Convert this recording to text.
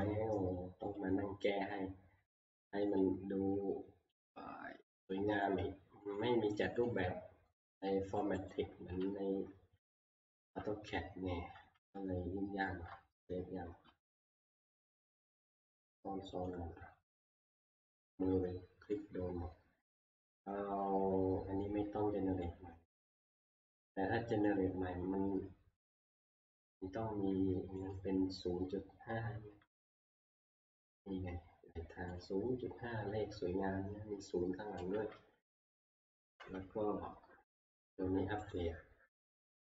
ต้องมานั่งแก้ให้มันดูสวยงามอีกไม่มีจัดรูปแบบใน formatic เหมือนใน AutoCAD เนี่ยก็เลยยุ่งยากเซฟยากคอนโซลมือไปคลิกโดนอันนี้ไม่ต้อง generate ใหม่แต่ถ้า generate ใหม่มันต้องมีมันเป็น 0.5 นี่ไงทาง 0.5 เลขสวยงามมี0ข้างหลังด้วยแล้วก็ตัวนี้อัปเดต